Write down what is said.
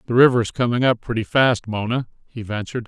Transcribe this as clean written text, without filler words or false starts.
"The river's coming up pretty fast, Mona," he ventured.